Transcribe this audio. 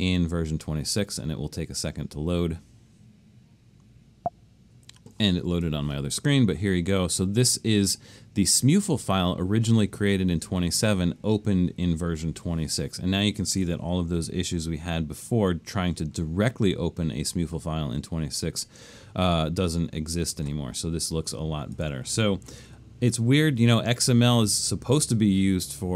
in version 26, and it will take a second to load. And it loaded on my other screen, but here you go. So this is the SMUFL file originally created in 27, opened in version 26. And now you can see that all of those issues we had before trying to directly open a SMUFL file in 26 doesn't exist anymore. So this looks a lot better. So it's weird, you know, XML is supposed to be used for